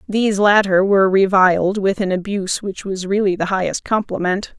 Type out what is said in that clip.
These latter were reviled with an abuse which was really the highest compliment.